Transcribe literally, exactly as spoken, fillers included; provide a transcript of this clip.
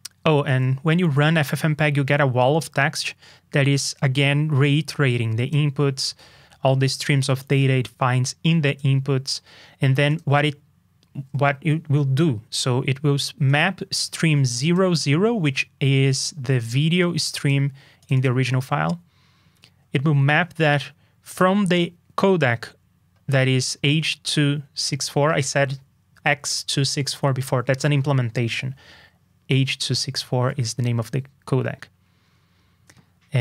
Oh, and when you run FFmpeg, you get a wall of text that is, again, reiterating the inputs, all the streams of data it finds in the inputs, and then what it what it will do. So it will map stream zero zero, which is the video stream in the original file. It will map that from the codec that is H two sixty-four. I said X two sixty-four before. That's an implementation. H two sixty-four is the name of the codec.